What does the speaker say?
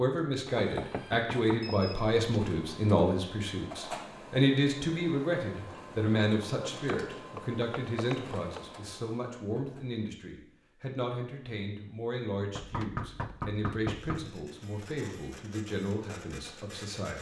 However misguided, actuated by pious motives in all his pursuits. And it is to be regretted that a man of such spirit, who conducted his enterprises with so much warmth and industry, had not entertained more enlarged views and embraced principles more favorable to the general happiness of society.